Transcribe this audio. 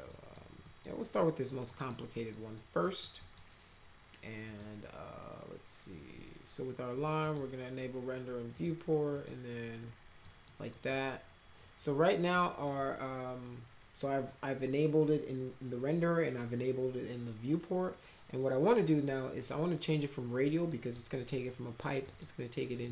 Yeah, we'll start with this most complicated one first. And let's see. So with our line, we're going to enable render and viewport, and then like that. So right now, our I've enabled it in the renderer, and I've enabled it in the viewport. And what I want to do now is I want to change it from radial, because it's going to take it from a pipe. It's going to take it